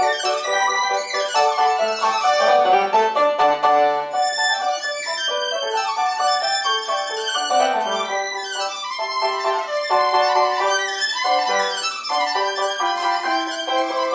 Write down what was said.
(no speech)